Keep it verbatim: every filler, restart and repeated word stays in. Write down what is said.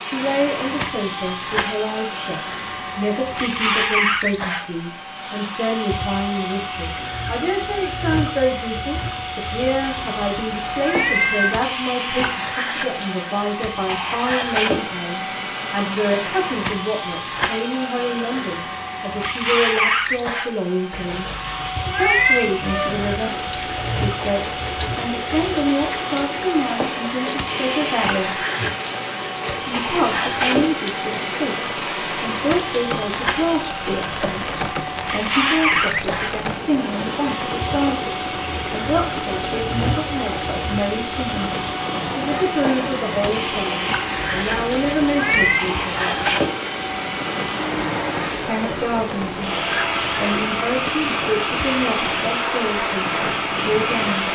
She lay on the sofa with her eyes shut, never speaking but when spoken to, and then replying in whispers. I dare say it sounds very brutal, but here have I been displaced and turned out of my post of custody and adviser by a fine lady aunt, and we're cousins and what not, claiming her in London, as if she were a latch dog belonging to them. Just to release into the river, she said, and it sent the north startling night into an Oswego valley. In the past it came easy to escape, until a big boat of glass blew up from it, and some grasshoppers began singing on the bank beside it, and for up till she had never heard such merry singing. It was the booze of the whole time, and now we never mention it to each other. Thank God, Maggie. Then the inheritance which had been left her to Letty grew again,